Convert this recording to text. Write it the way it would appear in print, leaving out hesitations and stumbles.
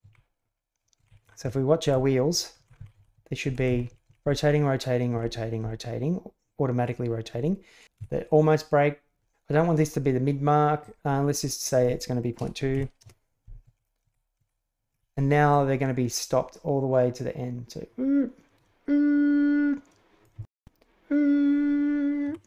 So if we watch our wheels, they should be rotating, rotating, rotating, rotating, automatically rotating. The almost break, I don't want this to be the mid mark. Let's just say it's going to be 0.2. And now they're going to be stopped all the way to the end. So,